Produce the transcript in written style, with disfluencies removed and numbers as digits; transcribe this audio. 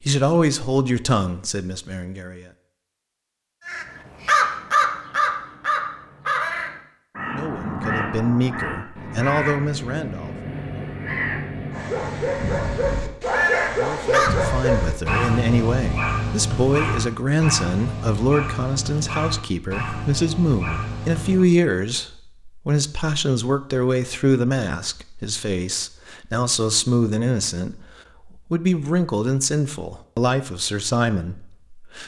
You should always hold your tongue, said Miss Berengaria. No one could have been meeker, and although Miss Randolph felt fine with her in any way, this boy is a grandson of Lord Coniston's housekeeper, Mrs. Moon. In a few years, when his passions worked their way through the mask, his face, now so smooth and innocent, would be wrinkled and sinful, the life of Sir Simon.